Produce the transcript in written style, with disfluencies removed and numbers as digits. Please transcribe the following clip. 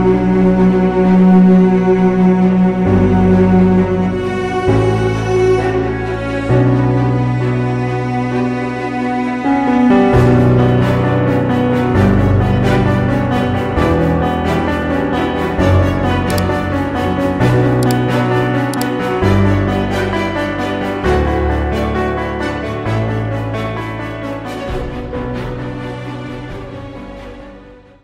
(no speech)